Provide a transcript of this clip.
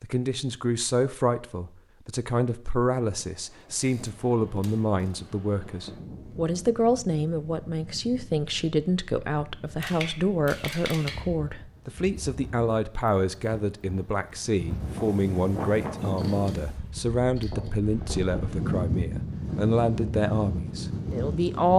The conditions grew so frightful that a kind of paralysis seemed to fall upon the minds of the workers. What is the girl's name, and what makes you think she didn't go out of the house door of her own accord? The fleets of the Allied powers gathered in the Black Sea, forming one great armada, surrounded the peninsula of the Crimea and landed their armies. It'll be all